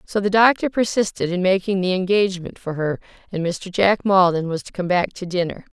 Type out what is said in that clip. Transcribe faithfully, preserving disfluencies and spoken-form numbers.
So the doctor persisted in making the engagement for her, and Mister Jack Maldon was to come back to dinner.